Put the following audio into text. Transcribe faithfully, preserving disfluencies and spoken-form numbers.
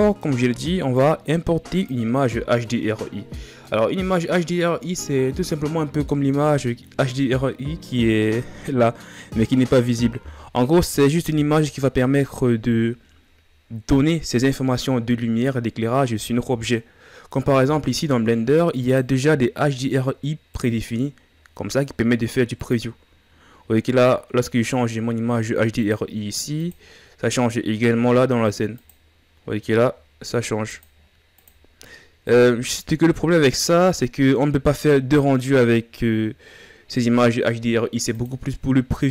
Comme je l'ai dit, on va importer une image H D R I. Alors une image H D R I, c'est tout simplement un peu comme l'image H D R I qui est là mais qui n'est pas visible. En gros, c'est juste une image qui va permettre de donner ces informations de lumière, d'éclairage sur notre objet. Comme par exemple ici dans Blender, il y a déjà des H D R I prédéfinis comme ça qui permettent de faire du preview. Vous voyez que là, lorsque je change mon image H D R I ici, ça change également là dans la scène. Vous voyez que là, ça change. Euh, juste que le problème avec ça, c'est qu'on ne peut pas faire de rendu avec euh, ces images H D R I. C'est beaucoup plus pour le preview.